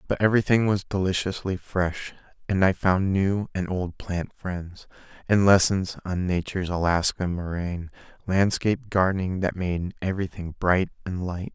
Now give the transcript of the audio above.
But everything was deliciously fresh, and I found new and old plant friends, and lessons on nature's Alaska moraine, landscape gardening that made everything bright and light.